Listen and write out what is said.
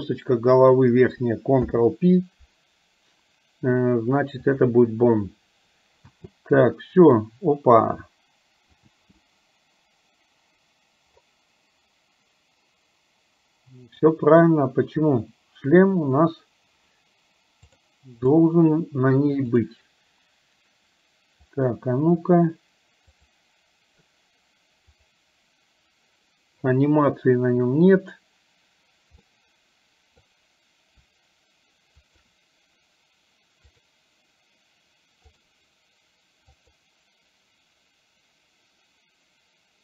Косточка головы верхняя, Ctrl-P. Значит, это будет bone. Так, все. Опа. Все правильно. Почему? Шлем у нас должен на ней быть. Так, а ну-ка. Анимации на нем нет.